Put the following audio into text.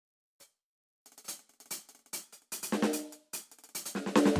(no speech)